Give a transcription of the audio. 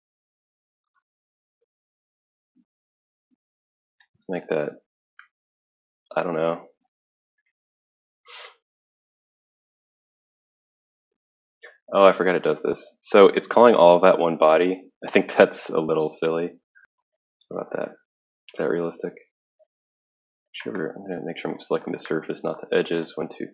Let's make that, I don't know, oh, I forgot it does this. So it's calling all of that one body. I think that's a little silly. What about that? Is that realistic? Sure, I'm going to make sure I'm selecting the surface, not the edges. 1, 2,